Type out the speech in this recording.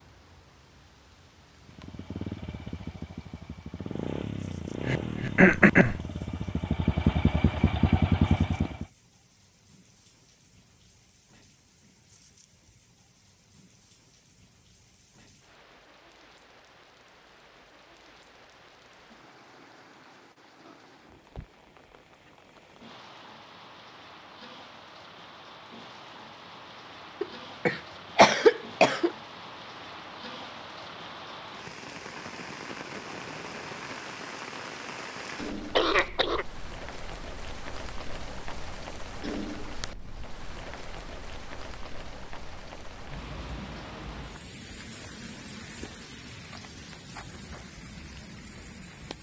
(no speech)